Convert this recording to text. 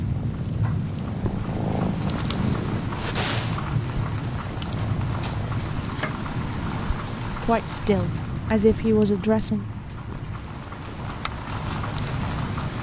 Quite still, as if he was addressing